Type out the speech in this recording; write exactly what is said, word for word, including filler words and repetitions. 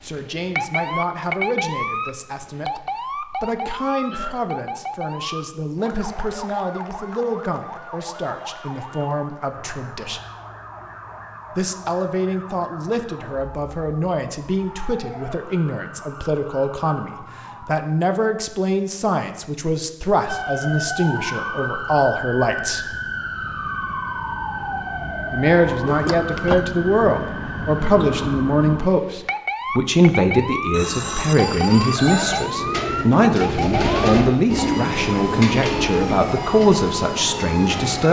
Sir James might not have originated this estimate, but a kind providence furnishes the limpest personality with a little gunk or starch in the form of tradition. This elevating thought lifted her above her annoyance at being twitted with her ignorance of political economy, that never explained science which was thrust as an extinguisher over all her lights. The marriage was not yet declared to the world, or published in the Morning Post, which invaded the ears of Peregrine and his mistress, neither of whom could form the least rational conjecture about the cause of such strange disturbance.